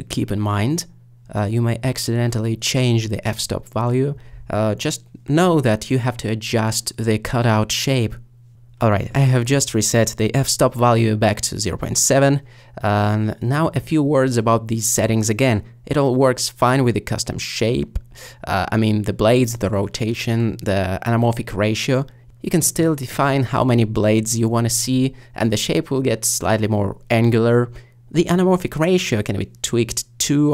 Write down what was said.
keep in mind. You may accidentally change the f-stop value. Just know that you have to adjust the cutout shape. Alright, I have just reset the f-stop value back to 0.7. Now a few words about these settings again. It all works fine with the custom shape. I mean the blades, the rotation, the anamorphic ratio. You can still define how many blades you want to see, and the shape will get slightly more angular. The anamorphic ratio can be tweaked too,